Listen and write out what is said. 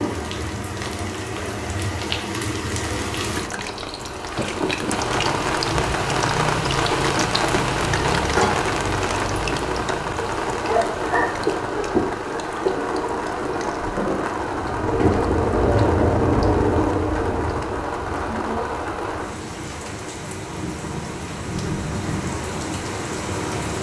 (no speech)